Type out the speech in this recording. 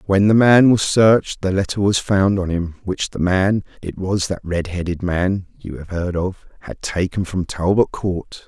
When the man was searched, the letter was found on him, which the man, it was that red-headed man you have heard of, had taken from Talbot Court.